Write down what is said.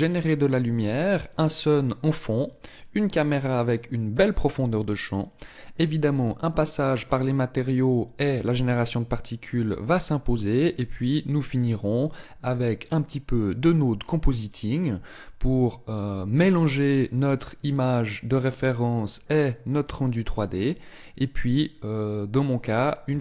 générer de la lumière, un sun en fond, une caméra avec une belle profondeur de champ. Évidemment, un passage par les matériaux et la génération de particules va s'imposer, et puis nous finirons avec un petit peu de node compositing pour mélanger notre image de référence et notre rendu 3D, et puis dans mon cas, une